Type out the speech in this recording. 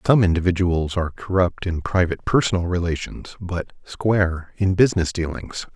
Some individuals are corrupt in private personal relations, but square in business dealings.